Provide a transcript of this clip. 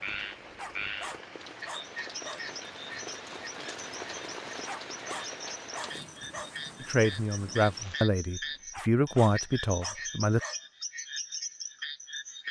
Betrayed me on the gravel, my lady. If you require to be told that my little